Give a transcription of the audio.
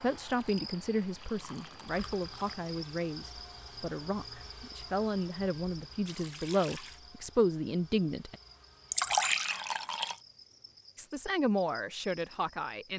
Without stopping to consider his person, the rifle of Hawkeye was raised, but a rock, which fell on the head of one of the fugitives below, exposed the indignant. "The Sagamore!" shouted Hawkeye,